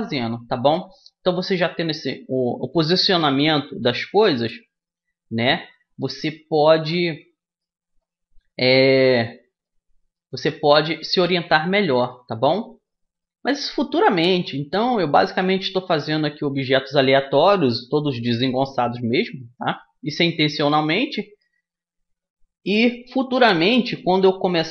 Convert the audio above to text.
fazendo, tá bom? Então você já tendo o posicionamento das coisas, né? Você pode se orientar melhor, tá bom? Mas isso futuramente. Então eu basicamente estou fazendo aqui objetos aleatórios, todos desengonçados mesmo, tá? Isso é intencionalmente. E futuramente, quando eu começar